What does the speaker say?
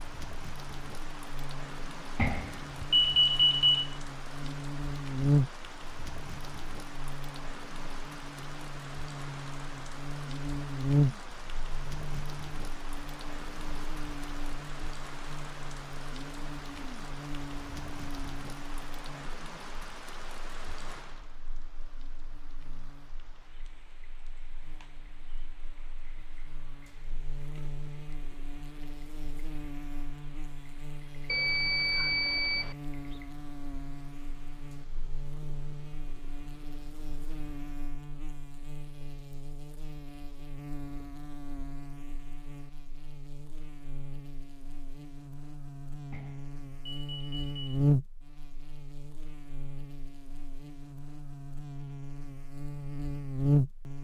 (no speech)